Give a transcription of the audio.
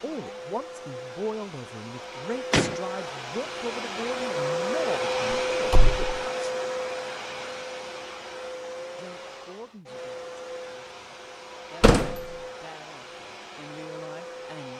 all at once he boiled over and with great strides walked over the board and more than Gordon's about in real life and